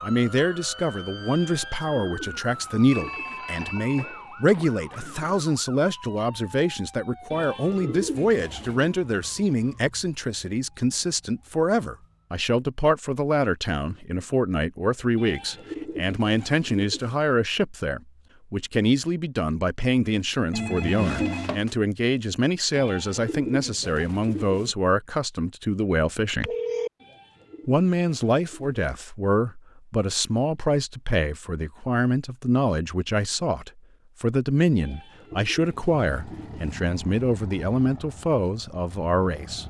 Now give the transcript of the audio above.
I may there discover the wondrous power which attracts the needle, and may regulate 1,000 celestial observations that require only this voyage to render their seeming eccentricities consistent forever. I shall depart for the latter town in a fortnight or 3 weeks, and my intention is to hire a ship there, which can easily be done by paying the insurance for the owner, and to engage as many sailors as I think necessary among those who are accustomed to the whale fishing. One man's life or death were but a small price to pay for the acquirement of the knowledge which I sought, for the dominion I should acquire and transmit over the elemental foes of our race.